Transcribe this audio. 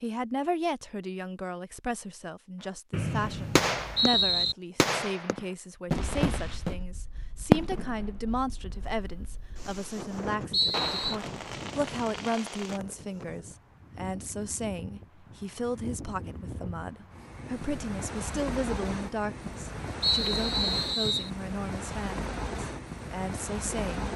He had never yet heard a young girl express herself in just this fashion. Never, at least, save in cases where to say such things seemed a kind of demonstrative evidence of a certain laxity of deportment. Look how it runs through one's fingers. And so saying, he filled his pocket with the mud. Her prettiness was still visible in the darkness. She was opening and closing her enormous fan. And so saying,